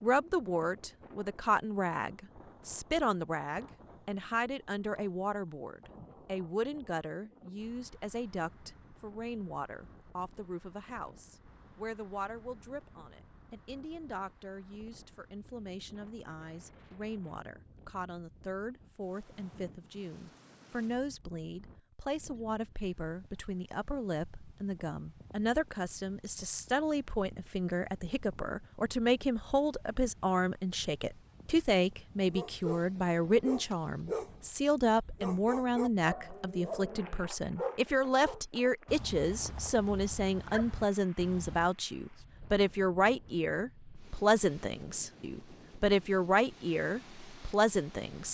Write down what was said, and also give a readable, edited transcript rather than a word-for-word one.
Rub the wart with a cotton rag. Spit on the rag and hide it under a water board, a wooden gutter used as a duct for rainwater off the roof of a house, where the water will drip on it. An Indian doctor used for inflammation of the eyes rainwater, caught on the 3rd, 4th, and 5th of June. For nosebleed, place a wad of paper between the upper lip and the gum. Another custom is to steadily point a finger at the hiccuper, or to make him hold up his arm and shake it. Toothache may be cured by a written charm, sealed up and worn around the neck of the afflicted person. If your left ear itches, someone is saying unpleasant things about you. But if your right ear, pleasant things.